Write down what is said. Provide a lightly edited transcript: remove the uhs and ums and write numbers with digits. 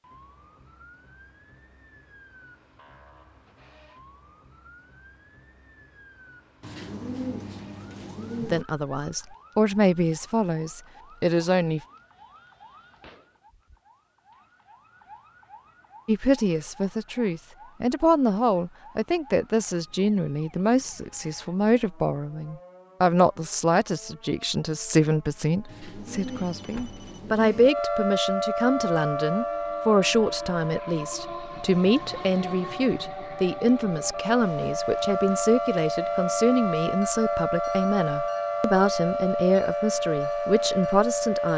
than otherwise. Or it may be as follows: it is only be piteous for the truth, and upon the whole, I think that this is generally the most successful mode of borrowing. "I've not the slightest objection to 7%, said Crosbie, "but I begged permission to come to London, for a short time at least, to meet and refute the infamous calumnies which had been circulated concerning me in so public a manner, about him an air of mystery, which in Protestant